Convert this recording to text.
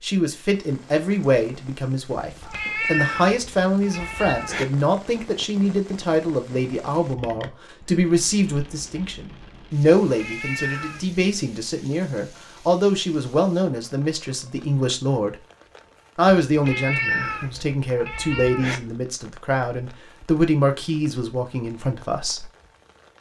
She was fit in every way to become his wife, and the highest families of France did not think that she needed the title of Lady Albemarle to be received with distinction. No lady considered it debasing to sit near her, although she was well known as the mistress of the English lord. I was the only gentleman who was taking care of 2 ladies in the midst of the crowd, and the witty Marquise was walking in front of us.